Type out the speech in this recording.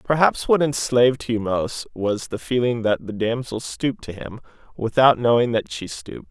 Perhaps what enslaved Hugh most was the feeling that the damsel stooped to him, without knowing that she stooped.